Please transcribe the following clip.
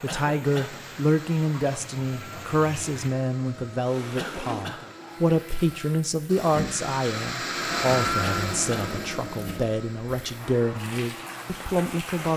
The tiger, lurking in destiny, caresses man with a velvet paw. What a patroness of the arts I am, all for having set up a truckle bed in a wretched garret rig, a plump little